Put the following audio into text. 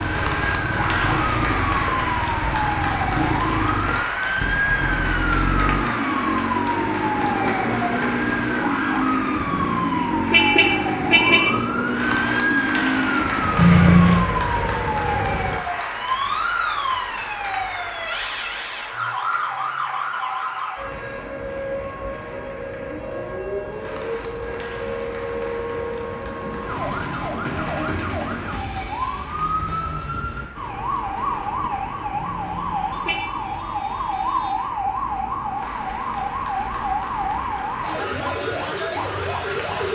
(no speech)